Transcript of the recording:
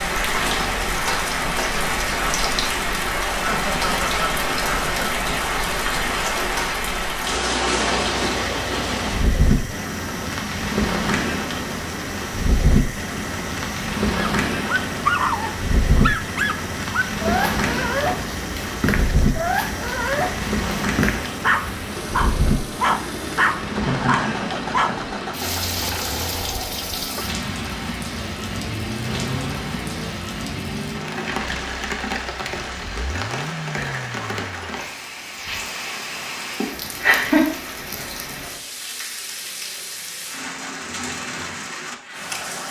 (no speech)